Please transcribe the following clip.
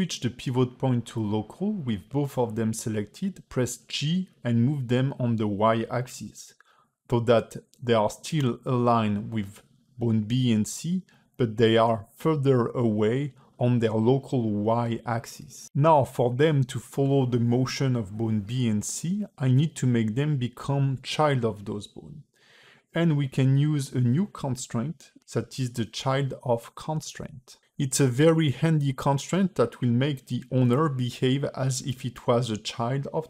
Switch the pivot point to local with both of them selected, press G and move them on the y-axis, so that they are still aligned with bone B and C, but they are further away on their local y-axis. Now for them to follow the motion of bone B and C, I need to make them become child of those bones. And we can use a new constraint that is the child of constraint. It's a very handy constraint that will make the owner behave as if it was a child of